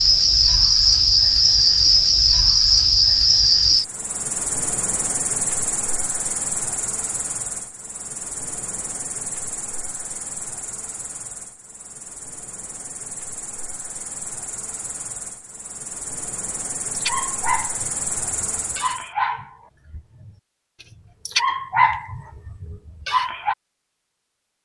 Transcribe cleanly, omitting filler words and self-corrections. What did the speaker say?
(no speech)